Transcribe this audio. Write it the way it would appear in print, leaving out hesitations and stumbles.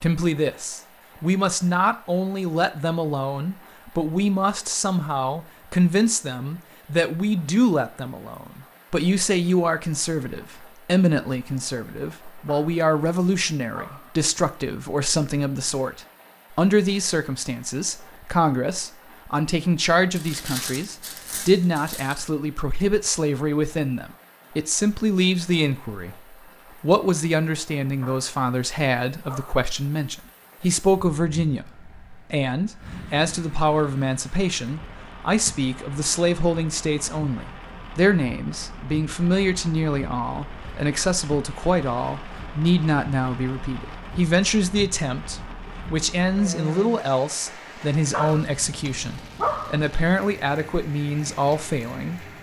Simply this: we must not only let them alone, but we must somehow convince them that we do let them alone. But you say you are conservative, eminently conservative, while we are revolutionary, destructive, or something of the sort. Under these circumstances, Congress, on taking charge of these countries, did not absolutely prohibit slavery within them. It simply leaves the inquiry: what was the understanding those fathers had of the question mentioned? He spoke of Virginia, and, as to the power of emancipation, I speak of the slaveholding states only. Their names, being familiar to nearly all, and accessible to quite all, need not now be repeated. He ventures the attempt, which ends in little else than his own execution, an apparently adequate means all failing,